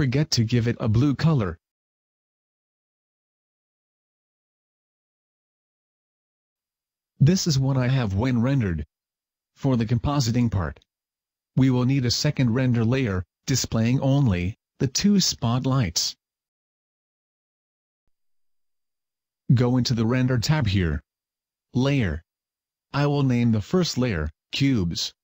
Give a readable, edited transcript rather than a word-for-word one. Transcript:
forget to give it a blue color. This is what I have when rendered. For the compositing part, we will need a second render layer, displaying only the 2 spotlights. Go into the Render tab here. Layer. I will name the first layer, Cubes.